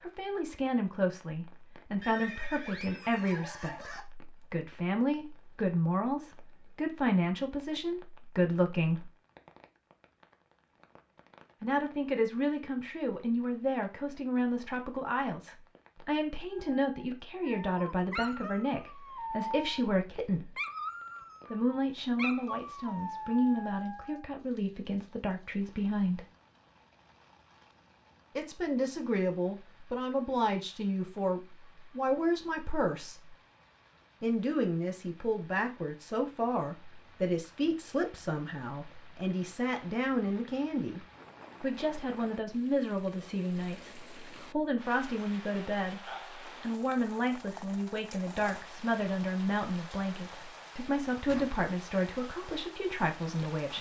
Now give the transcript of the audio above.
Her family scanned him closely and found him perfect in every respect. Good family, good morals, good financial position, good looking. And now to think it has really come true, and you are there, coasting around those tropical isles. I am pained to note that you carry your daughter by the back of her neck, as if she were a kitten. The moonlight shone on the white stones, bringing them out in clear-cut relief against the dark trees behind. It's been disagreeable, but I'm obliged to you for... Why, where's my purse? In doing this, he pulled backward so far that his feet slipped somehow, and he sat down in the candy. We've just had one of those miserable deceiving nights. Cold and frosty when you go to bed, and warm and lifeless when you wake in the dark, smothered under a mountain of blankets. Took myself to a department store to accomplish a few trifles in the way of